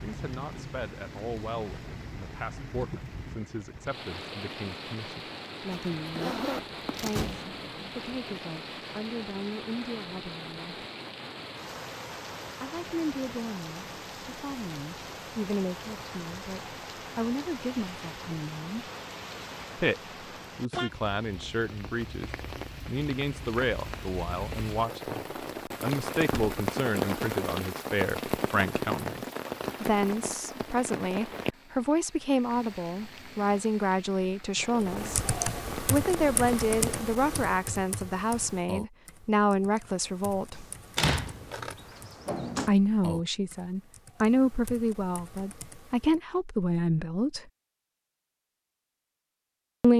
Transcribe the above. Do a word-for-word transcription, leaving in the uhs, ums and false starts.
Things had not sped at all well with him in the past fortnight since his acceptance of the king's commission. Nothing more. Thanks. The cake is like undergoing India water now. I'd like an India dormer to follow me, even to make love to me, but I will never give myself to him. Pit, loosely clad in shirt and breeches, leaned against the rail for a while and watched him, unmistakable concern imprinted on his fair, frank countenance. Thence, presently, her voice became audible, rising gradually to shrillness. With it there blended the rougher accents of the housemaid, now in reckless revolt. I know, she said. I know perfectly well, but I can't help the way I'm built. Only